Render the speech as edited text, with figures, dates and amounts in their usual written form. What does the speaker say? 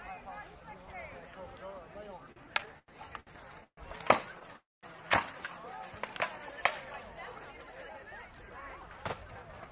(no speech)